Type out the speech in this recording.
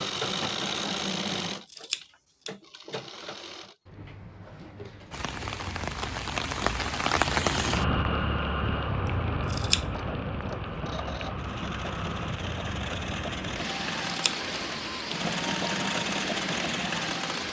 (no speech)